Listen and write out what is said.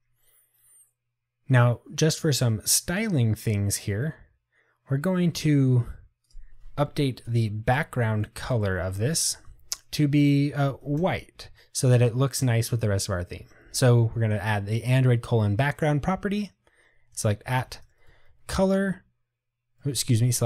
Now, just for some styling things here, we're going to update the background color of this to be white so that it looks nice with the rest of our theme. So we're going to add the Android background property, select select